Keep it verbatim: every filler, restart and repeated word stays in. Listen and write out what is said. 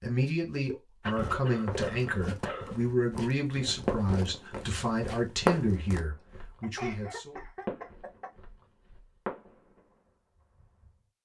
Immediately on our coming to anchor, we were agreeably surprised to find our tender here, which we had sold.